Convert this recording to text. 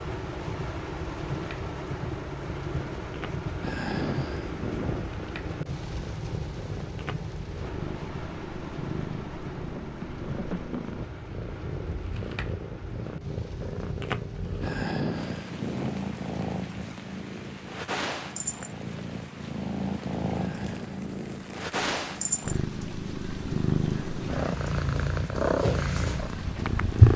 (no speech)